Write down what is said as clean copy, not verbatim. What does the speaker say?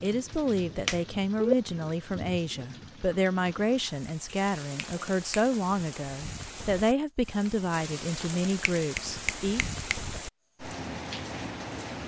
It is believed that they came originally from Asia, but their migration and scattering occurred so long ago that they have become divided into many groups, each